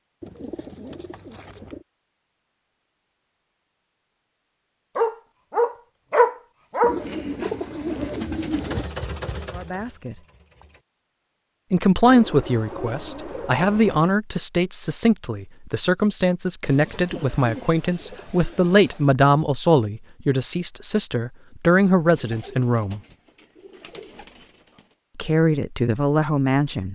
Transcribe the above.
Basket. In compliance with your request, I have the honor to state succinctly the circumstances connected with my acquaintance with the late Madame Ossoli, your deceased sister, during her residence in Rome. Carried it to the Vallejo mansion,